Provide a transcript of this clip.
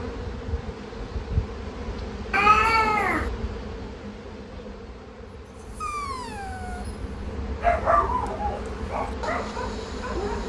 (no speech)